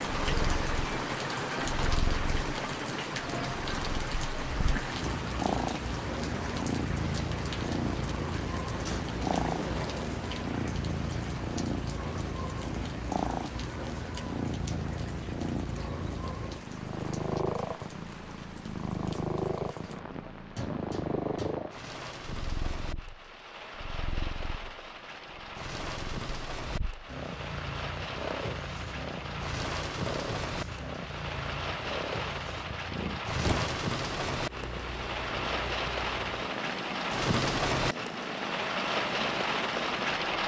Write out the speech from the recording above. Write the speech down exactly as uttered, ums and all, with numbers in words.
(no speech)